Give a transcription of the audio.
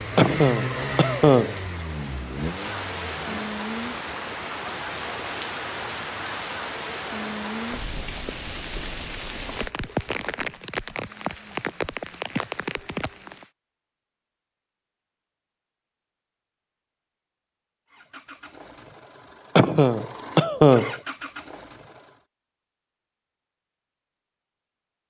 (no speech)